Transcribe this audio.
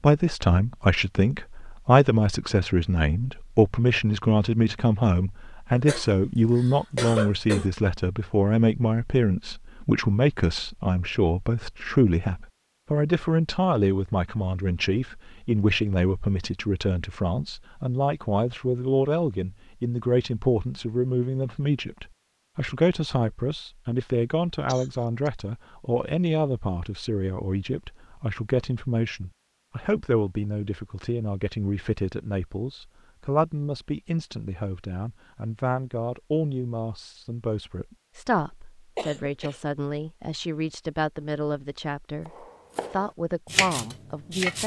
By this time, I should think, either my successor is named, or permission is granted me to come home, and if so, you will not long receive this letter before I make my appearance, which will make us, I am sure, both truly happy. For I differ entirely with my Commander-in-Chief in wishing they were permitted to return to France, and likewise with Lord Elgin in the great importance of removing them from Egypt. I shall go to Cyprus, and if they are gone to Alexandretta or any other part of Syria or Egypt, I shall get information. I hope there will be no difficulty in our getting refitted at Naples. Culloden must be instantly hove down, and Vanguard all new masts and bowsprit. Stop, said Rachel suddenly, as she reached about the middle of the chapter. Thought with a qualm of the effect